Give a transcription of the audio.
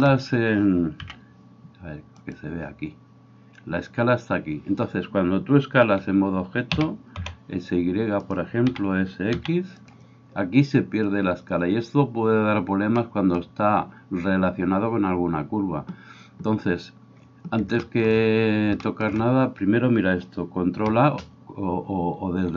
A ver, que se ve aquí. La escala está aquí. Entonces, cuando tú escalas en modo objeto, SY, por ejemplo, SX, aquí se pierde la escala. Y esto puede dar problemas cuando está relacionado con alguna curva. Entonces, antes que tocar nada, primero mira esto, control A o desde